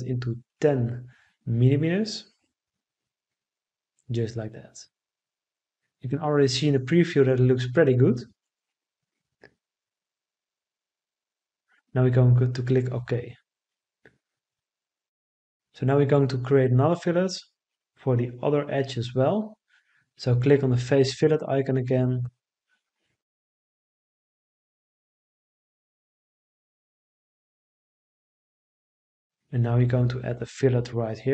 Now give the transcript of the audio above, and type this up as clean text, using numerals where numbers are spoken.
into 10 millimeters, just like that. You can already see in the preview that it looks pretty good. Now we're going to click OK. So now we're going to create another fillet for the other edge as well. So click on the face fillet icon again. And now you're going to add a fillet right here.